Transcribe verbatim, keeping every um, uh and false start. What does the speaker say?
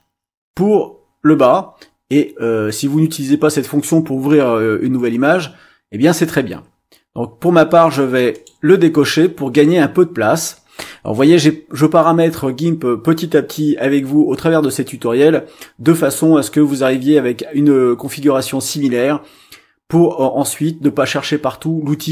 pour le bas. Et euh, si vous n'utilisez pas cette fonction pour ouvrir euh, une nouvelle image, eh bien c'est très bien. Donc pour ma part, je vais le décocher pour gagner un peu de place. Alors vous voyez, je paramètre GIMP petit à petit avec vous au travers de ces tutoriels, de façon à ce que vous arriviez avec une configuration similaire pour euh, ensuite ne pas chercher partout l'outil